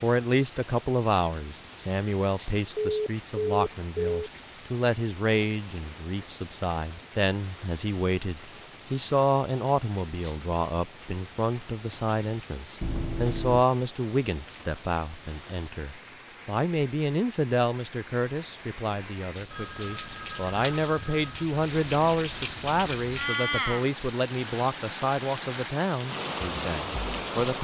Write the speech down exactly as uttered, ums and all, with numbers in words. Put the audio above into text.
For at least a couple of hours Samuel paced the streets of Lockmanville to let his rage and grief subside. Then, as he waited, he saw an automobile draw up in front of the side entrance, and saw Mister Wygant step out and enter. "I may be an infidel, Mister Curtis," replied the other, quickly, "but I never paid two hundred dollars to Slattery so that the police would let me block the sidewalks of the town," he said. For the